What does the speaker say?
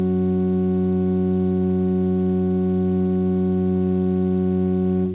(no speech)